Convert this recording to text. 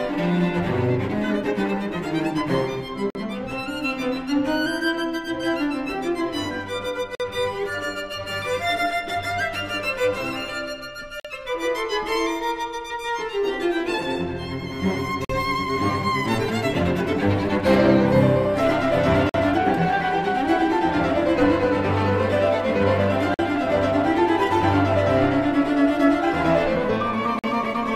(no speech)